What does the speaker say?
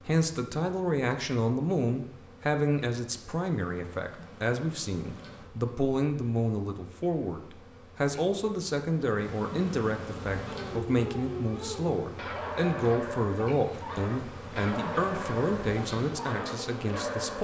hence the tidal reaction on the moon having as its primary effect, as we've seen, the pulling the moon a little forward, has also the secondary or indirect effect of making it move slower and go further off, and the Earth rotates on its axis against this pull.